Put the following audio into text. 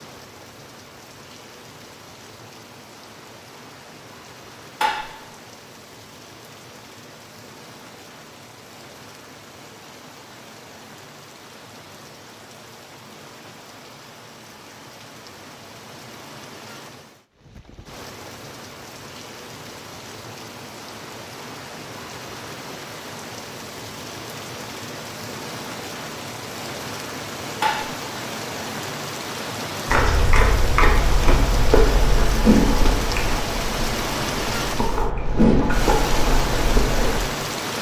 (no speech)